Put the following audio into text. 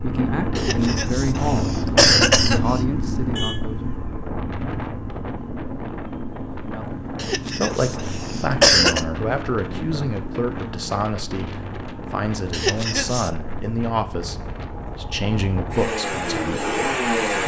We can act in this very hall, with the audience sitting on those felt like fact, Your Honor, who, after accusing a clerk of dishonesty, finds that his own son, in the office, is changing the books for 10 minutes.